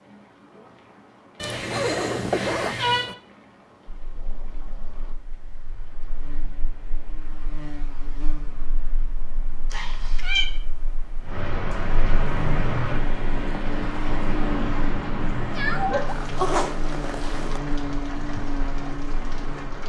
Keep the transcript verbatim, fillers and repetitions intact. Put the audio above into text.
(no speech)